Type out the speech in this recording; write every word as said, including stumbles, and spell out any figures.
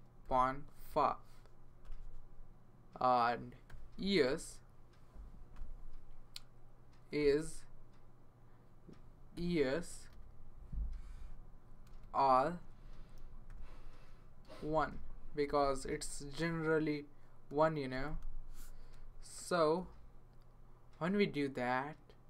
point five and years is years are one because it's generally one, you know. So when we do that,